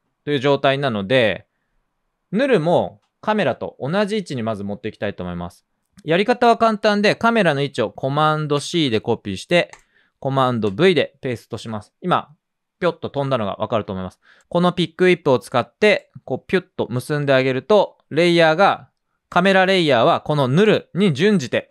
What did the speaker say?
という状態なので、ヌルもカメラと同じ位置にまず持っていきたいと思います。やり方は簡単で、カメラの位置をコマンド C でコピーして、コマンド V でペーストします。今、ぴょっと飛んだのがわかると思います。このピックウィップを使って、こうピュッと結んであげると、カメラレイヤーはこのヌルに準じて